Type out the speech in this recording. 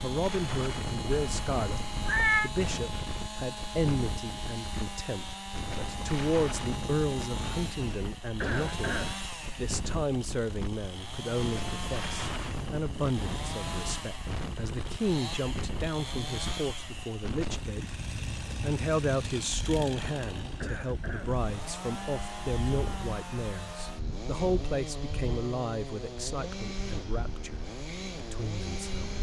For Robin Hood and Will Scarlet, the bishop had enmity and contempt, but towards the Earls of Huntingdon and Nottingham, this time-serving man could only profess an abundance of respect. As the king jumped down from his horse before the lich gate and held out his strong hand to help the brides from off their milk-white mares, the whole place became alive with excitement and rapture between themselves.